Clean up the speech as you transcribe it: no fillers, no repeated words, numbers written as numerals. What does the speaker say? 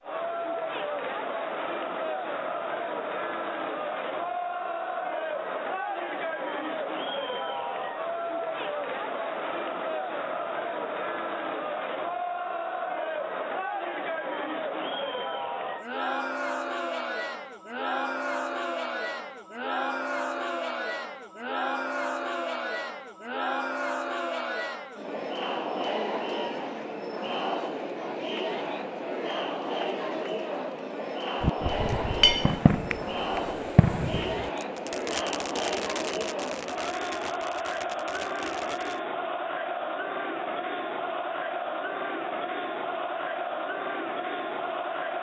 (no speech)